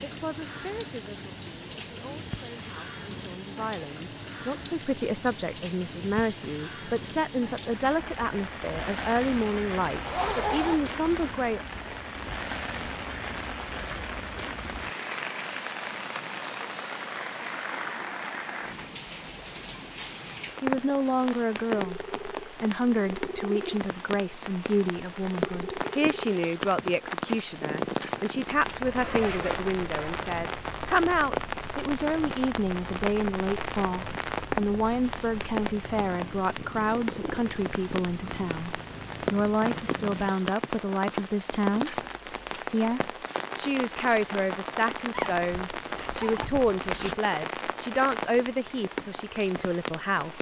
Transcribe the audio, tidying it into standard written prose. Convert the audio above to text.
It was a spirited little view of the old stone house in Saunders Island. Not so pretty a subject as Mrs. Merrithew's, but set in such a delicate atmosphere of early morning light that even the sombre grey She was no longer a girl, and hungered to reach into the grace and beauty of womanhood. Here she knew dwelt the executioner, and she tapped with her fingers at the window and said, "Come out!" It was early evening of a day in the late fall, and the Winesburg County Fair had brought crowds of country people into town. "Your life is still bound up with the life of this town?" he asked. Shoes carried her over stack and stone. She was torn till she bled. She danced over the heath till she came to a little house.